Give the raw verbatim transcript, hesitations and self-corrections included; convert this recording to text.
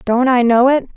Don't I know it?